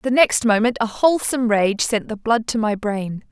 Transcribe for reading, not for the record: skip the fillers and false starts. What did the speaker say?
The next moment, a wholesome rage sent the blood to my brain.